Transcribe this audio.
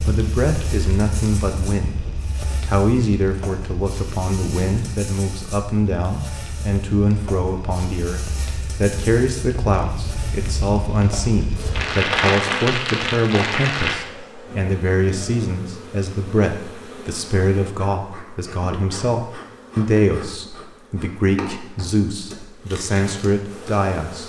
For the breath is nothing but wind. How easy therefore to look upon the wind that moves up and down, and to and fro upon the earth, that carries the clouds, itself unseen, that calls forth the terrible tempest, and the various seasons, as the breath, the Spirit of God, as God Himself, Deus, the Greek Zeus, the Sanskrit Dias,